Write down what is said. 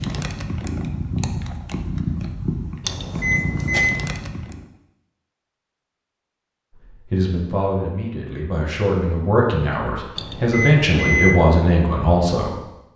It has been followed immediately by a shortening of working hours, as eventually it was in England also.